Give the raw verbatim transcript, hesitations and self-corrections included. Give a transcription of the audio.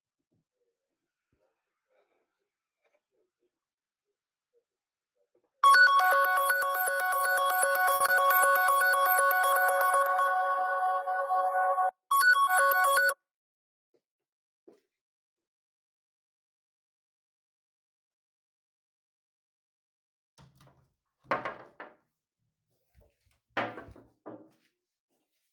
(no speech)